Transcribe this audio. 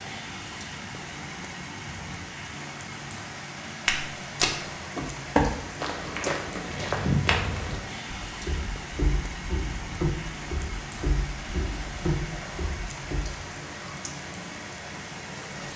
(no speech)